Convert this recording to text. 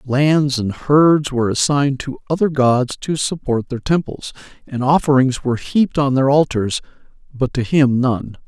Lands and herds were assigned to other gods to support their temples, and offerings were heaped on their altars, but to him none.